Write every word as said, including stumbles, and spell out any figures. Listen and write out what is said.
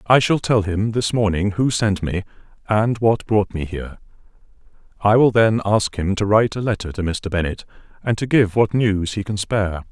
I shall tell him this morning who sent me, and what brought me here. I will then ask him to write a letter to Mister Bennet, and to give what news he can spare.